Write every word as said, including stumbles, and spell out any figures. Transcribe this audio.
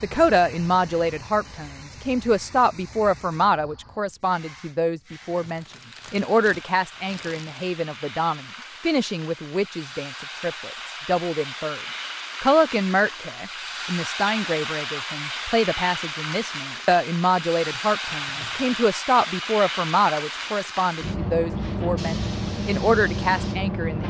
The coda in modulated harp tones came to a stop before a fermata which corresponded to those before mentioned, in order to cast anchor in the haven of the dominant, finishing with Witch's Dance of triplets, doubled in thirds. Kullak and Mertke, in the Steingraber edition, play the passage in this note in modulated harp tones, came to a stop before a fermata which corresponded to those before mentioned, in order to cast anchor in the